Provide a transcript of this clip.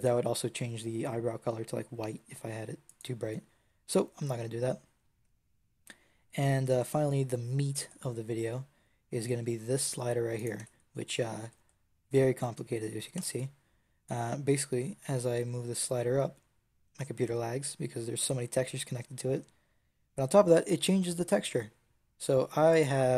that would also change the eyebrow color to like white if I had it too bright. So I'm not going to do that. And finally, the meat of the video is going to be this slider right here, which very complicated, as you can see. Basically, as I move the slider up, my computer lags because there's so many textures connected to it. But on top of that, it changes the texture. So I have